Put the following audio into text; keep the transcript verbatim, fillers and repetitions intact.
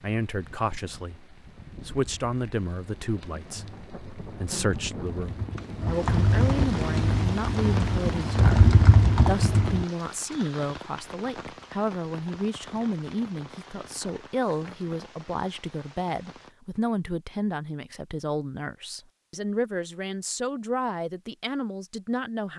I entered cautiously, switched on the dimmer of the tube lights, and searched the room. I will come early in the morning and not leave until it is dark. Thus the king will not see me row across the lake. However, when he reached home in the evening, he felt so ill he was obliged to go to bed, with no one to attend on him except his old nurse. And rivers ran so dry that the animals did not know how